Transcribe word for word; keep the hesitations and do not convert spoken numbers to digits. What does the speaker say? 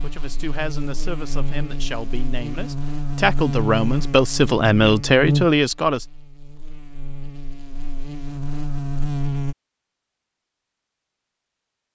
which of us two has in the service of him that shall be nameless, tackled the Romans, both civil and military, till he has got us